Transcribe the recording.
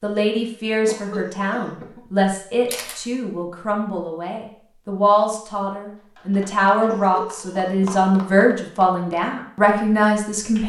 The lady fears for her town, lest it, too, will crumble away. The walls totter, and the tower rocks so that it is on the verge of falling down. Recognize this companion.